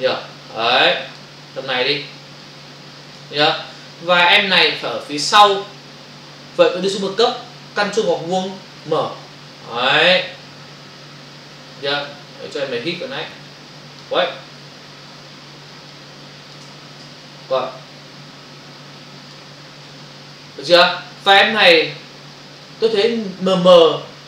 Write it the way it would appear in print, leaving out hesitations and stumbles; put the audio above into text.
Được. Đấy, tầm này đi. Được. Và em này phải ở phía sau. Vậy tôi đi xuống một cấp, căn chung hoặc vuông mở. Đấy. Được. Để cho em này hít vào nãy. Đấy. Rồi. Được chưa? Và em này tôi thấy mờ